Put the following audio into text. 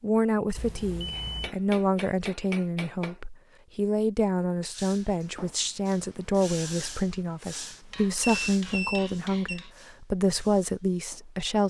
Worn out with fatigue, and no longer entertaining any hope, he lay down on a stone bench which stands at the doorway of this printing office. He was suffering from cold and hunger, but this was, at least, a shelter.